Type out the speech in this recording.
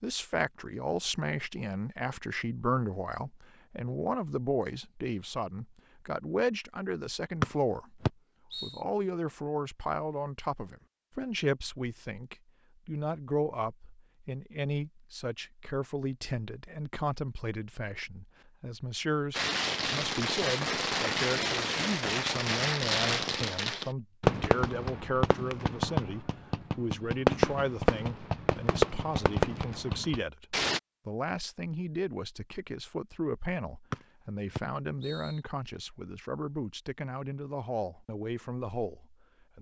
This factory all smashed in after she'd burned a while, and one of the boys, Dave Sodden, got wedged under the second floor, with all the other floors piled on top of him. Friendships, we think, do not grow up in any such carefully tended and contemplated fashion, as messieurs, must be said, that there is usually some young man at 10, some daredevil character of the vicinity, who is ready to try the thing and is positive he can succeed at it. The last thing he did was to kick his foot through a panel, and they found him there unconscious, with his rubber boots sticking out into the hall, away from the hole.